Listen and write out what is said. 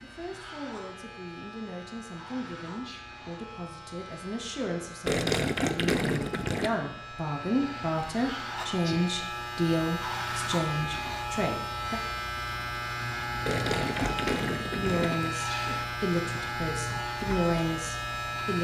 The first four words agree denoting something given or deposited as an assurance of something done. Bargain, barter, change, deal, exchange, trade. Ignorance, illiterate person. Ignorance.